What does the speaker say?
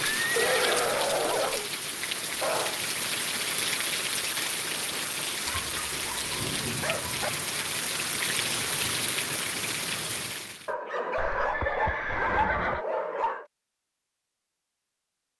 (no speech)